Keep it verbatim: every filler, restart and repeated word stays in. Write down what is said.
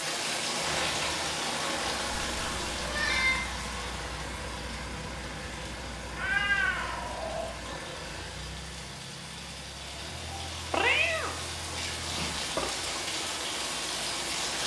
(no speech)